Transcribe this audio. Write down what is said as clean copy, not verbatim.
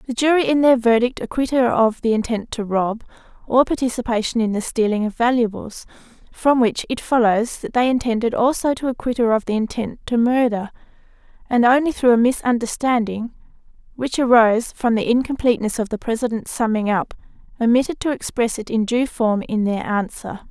The jury in their verdict acquitted her of the intent to rob or participation in the stealing of valuables, from which it follows that they intended also to acquit her of the intent to murder, and only through a misunderstanding, which arose from the incompleteness of the President's summing up, omitted to express it in due form in their answer.